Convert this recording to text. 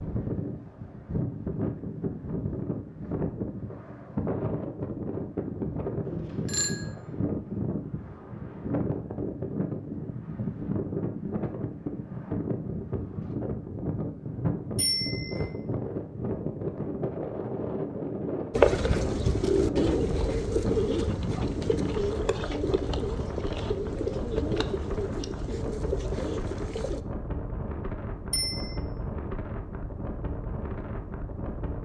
(no speech)